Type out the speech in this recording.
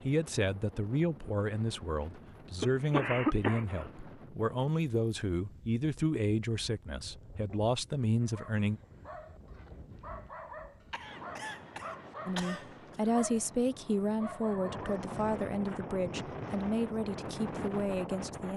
He had said that the real poor in this world, deserving of our pity and help, were only those who, either through age or sickness, had lost the means of earning. And as he spake, he ran forward toward the farther end of the bridge, and made ready to keep the way against the